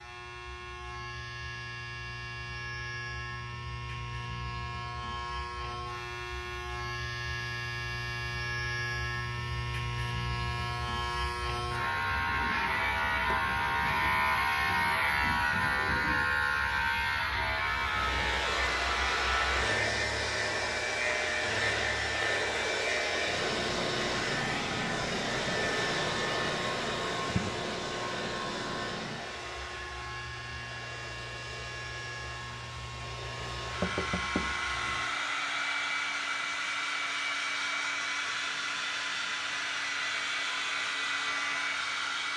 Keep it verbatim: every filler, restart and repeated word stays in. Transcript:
(no speech)